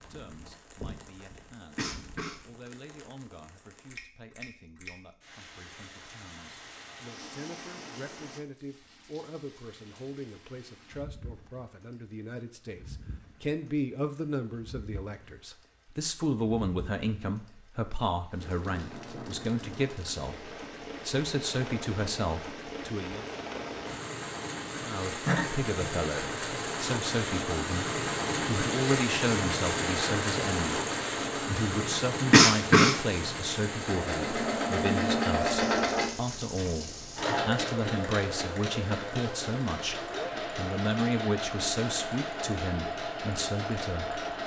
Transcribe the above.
terms might be at hand, although Lady Ongar had refused to pay anything beyond that trumpery £20. Let senator, representative, or other person holding a place of trust or profit under the United States can be of the numbers of the electors. This fool of a woman, with her income, her park, and her rank, was going to give herself. So said Sophie to herself, to a young proud pig of a fellow, so Sophie called him, who had already shown himself to be Sophie's enemy, and who would certainly find no place for Sophie Gordon within his house. After all, as to that embrace of which he had thought so much, and the memory of which was so sweet to him and so bitter,